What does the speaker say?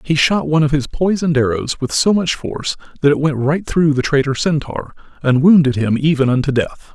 He shot one of his poisoned arrows with so much force that it went right through the traitor centaur, and wounded him even unto death.